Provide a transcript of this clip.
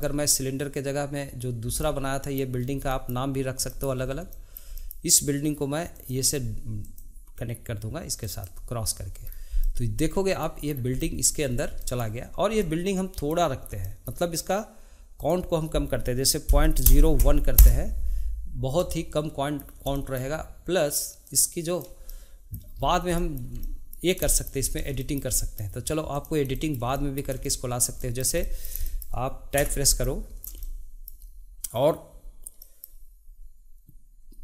अगर मैं सिलेंडर के जगह में जो दूसरा बनाया था, ये बिल्डिंग का आप नाम भी रख सकते हो अलग अलग। इस बिल्डिंग को मैं ये से कनेक्ट कर दूंगा इसके साथ क्रॉस करके, तो देखोगे आप ये बिल्डिंग इसके अंदर चला गया। और ये बिल्डिंग हम थोड़ा रखते हैं, मतलब इसका काउंट को हम कम करते हैं, जैसे 0.01 करते हैं, बहुत ही कम काउंट रहेगा। प्लस इसकी जो बाद में हम ये कर सकते हैं, इसमें एडिटिंग कर सकते हैं। तो चलो आपको एडिटिंग बाद में भी करके इसको ला सकते हो। जैसे आप टैब प्रेस करो और